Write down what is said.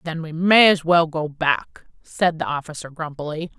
"Then we may as well go back," said the officer grumpily.